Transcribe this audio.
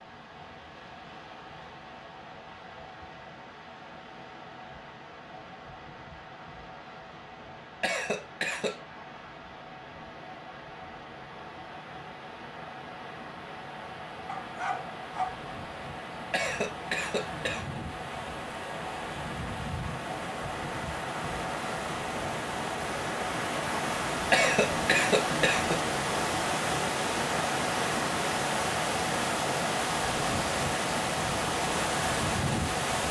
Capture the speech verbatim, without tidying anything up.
(no speech)